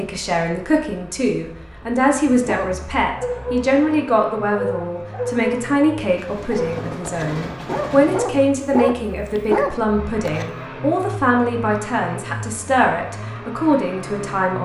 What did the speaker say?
take a share in the cooking too, and as he was Deborah's pet, he generally got the wherewithal to make a tiny cake or pudding of his own. When it came to the making of the big plum pudding, all the family by turns had to stir it according to a time